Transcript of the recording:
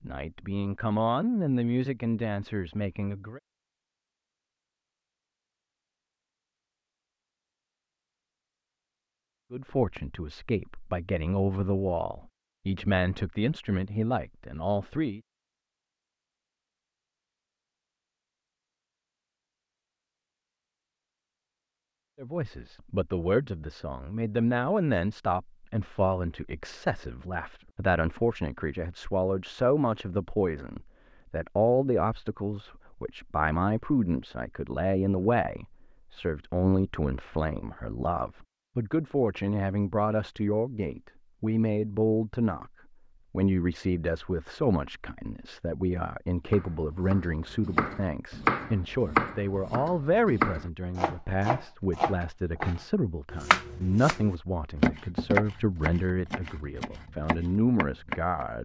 Night being come on, and the music and dancers making a great good fortune to escape by getting over the wall. Each man took the instrument he liked, and all three their voices, but the words of the song made them now and then stop and fall into excessive laughter. That unfortunate creature had swallowed so much of the poison that all the obstacles which by my prudence I could lay in the way served only to inflame her love. But good fortune having brought us to your gate, we made bold to knock, when you received us with so much kindness that we are incapable of rendering suitable thanks. In short, they were all very pleasant during the repast, which lasted a considerable time. Nothing was wanting that could serve to render it agreeable. Found a numerous guard